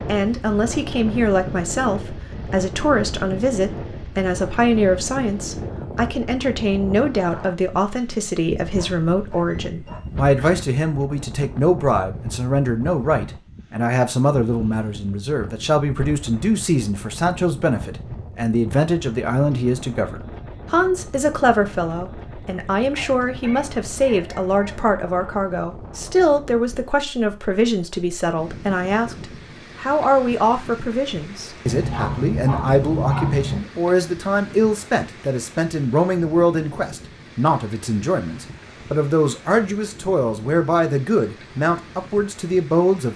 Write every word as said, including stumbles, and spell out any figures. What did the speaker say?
And unless he came here like myself, as a tourist on a visit, and as a pioneer of science, I can entertain no doubt of the authenticity of his remote origin. My advice to him will be to take no bribe and surrender no right, and I have some other little matters in reserve that shall be produced in due season for Sancho's benefit, and the advantage of the island he is to govern. Hans is a clever fellow, and I am sure he must have saved a large part of our cargo. Still, there was the question of provisions to be settled, and I asked, how are we off for provisions? Is it, haply, an idle occupation, or is the time ill spent that is spent in roaming the world in quest, not of its enjoyments, but of those arduous toils whereby the good mount upwards to the abodes of